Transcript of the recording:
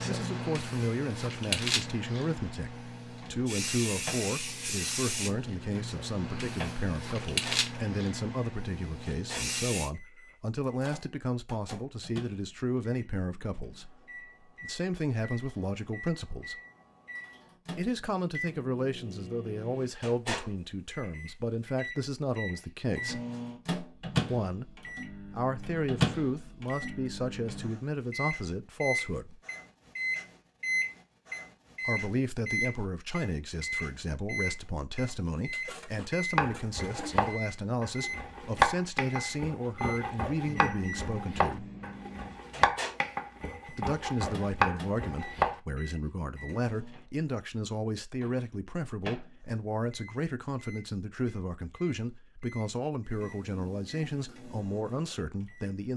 This is of course familiar in such matters as teaching arithmetic. 2 and 2 are 4 is first learnt in the case of some particular parent couple, and then in some other particular case, and so on, until at last it becomes possible to see that it is true of any pair of couples. The same thing happens with logical principles. It is common to think of relations as though they are always held between two terms, but in fact this is not always the case. 1. Our theory of truth must be such as to admit of its opposite, falsehood. Our belief that the Emperor of China exists, for example, rests upon testimony, and testimony consists, in the last analysis, of sense data seen or heard in reading or being spoken to. Deduction is the right mode of argument, whereas in regard to the latter, induction is always theoretically preferable and warrants a greater confidence in the truth of our conclusion, because all empirical generalizations are more uncertain than the